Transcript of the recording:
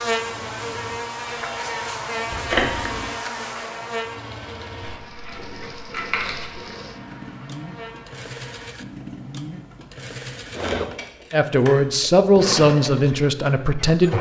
Afterwards, several sums of interest on a pretended